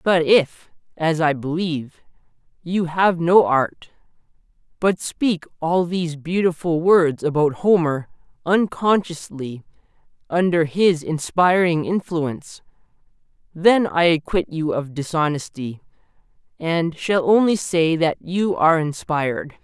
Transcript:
But if, as I believe, you have no art, but speak all these beautiful words about Homer unconsciously under his inspiring influence, then I acquit you of dishonesty, and shall only say that you are inspired.